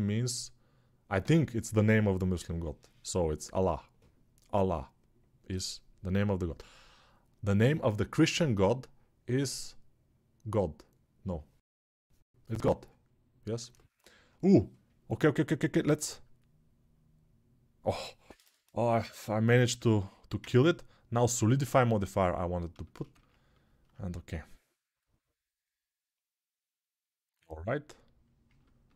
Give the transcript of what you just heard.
means, I think it's the name of the Muslim God. So it's Allah. Allah is the name of the God. The name of the Christian God is God. No. It's God. Yes. Ooh. Okay. Let's. Oh, I managed to kill it. Now solidify modifier I wanted to put. And okay. Alright.